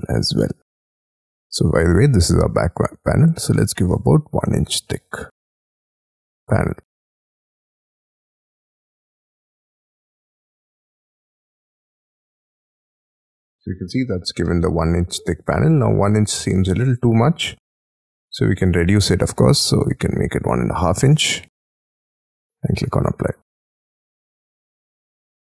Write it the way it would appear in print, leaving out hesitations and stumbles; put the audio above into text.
as well. So by the way, this is our back panel. So let's give about 1 inch thick panel. So you can see that's given the 1 inch thick panel. Now 1 inch seems a little too much, so we can reduce it, of course. So we can make it 1.5 inch and click on apply.